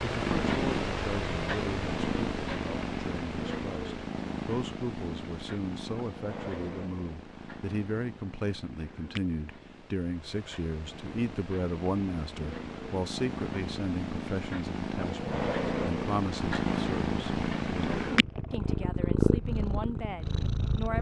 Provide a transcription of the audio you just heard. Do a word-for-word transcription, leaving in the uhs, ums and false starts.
Those scruples were soon so effectually removed that he very complacently continued during six years to eat the bread of one master while secretly sending professions of attachment and promises of service. Together and sleeping in one bed, nor